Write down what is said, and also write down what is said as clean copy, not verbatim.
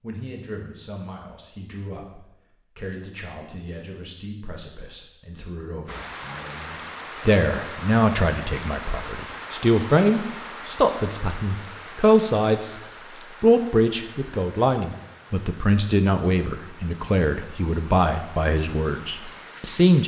When he had driven some miles, he drew up, carried the child to the edge of a steep precipice, and threw it over. There, now try to take my property. Steel frame, Stopford's pattern, curl sides, broad bridge with gold lining. But the prince did not waver and declared he would abide by his words. Scene